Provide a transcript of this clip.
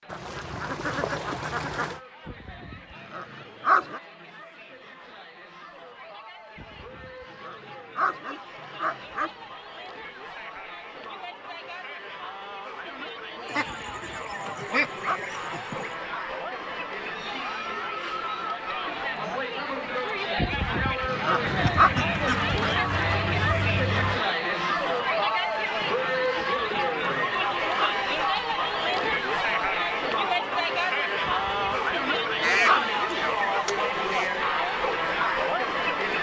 (no speech)